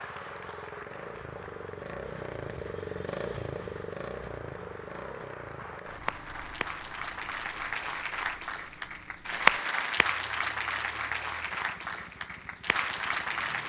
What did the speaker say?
(no speech)